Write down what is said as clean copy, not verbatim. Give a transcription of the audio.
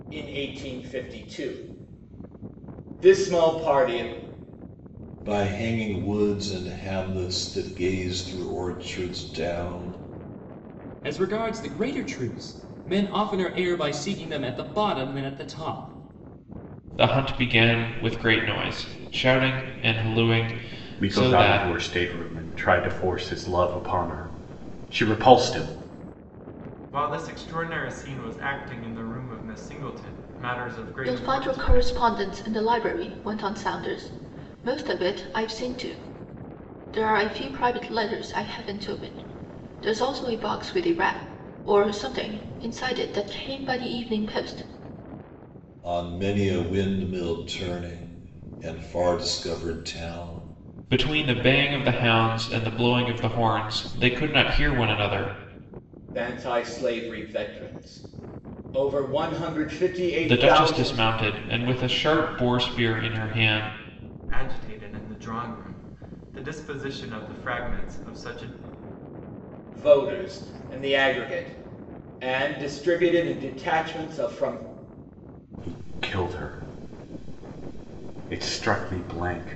in 1852. This small party, by hanging woods and hamlets that gaze through orchards down. As regards the greater truths, men oftener err by seeking them at the bottom than at the top. The hunt began with great noise, shouting and hallooing. We so got into her stateroom and tried to force his love upon her. She repulsed him. While this extraordinary scene was acting in the room of Miss Singleton, matters of great importance... You'll find your correspondence in the library, went on Saunders. Most of it I've seen to. There are a few private letters I haven't opened. There's also a box with a wrap, or something, inside it that came by the evening post. On many a windmill turning and far-discovered town. Between the baying of the hounds and the blowing of the horns, they could not hear one another. Anti-slavery veterans. Over 158,000... The Duchess dismounted, and with a sharp boar spear in her hand, agitated in the drawing room, the disposition of the fragments of such a... voters in the aggregate, and distributed in detachments of from... Who killed her? It struck me blank.